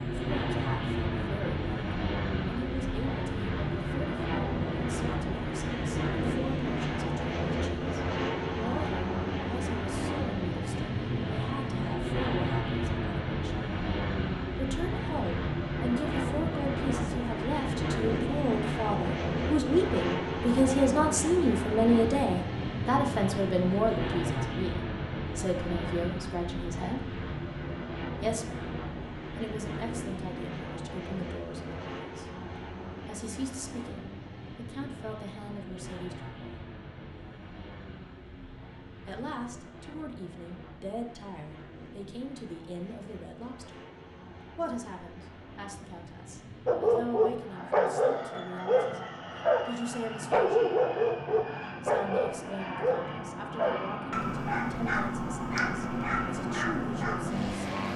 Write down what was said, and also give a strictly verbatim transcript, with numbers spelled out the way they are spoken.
Because he has not seen you for many a day. That offense would have been more than pleasing to me, said Pinocchio, scratching his head. Yes, ma'am, and it was an excellent idea of yours to open the doors of the palace. As he ceased speaking, the Count felt the hand of Mercedes tremble. At last, toward evening, dead tired, they came to the Inn of the Red Lobster. What has happened? Asked the Countess, as though awakening from sleep to the realities. Did you say a misfortune? Suddenly exclaimed the Countess, after their walking into ten minutes in silence. Is it true you should say so?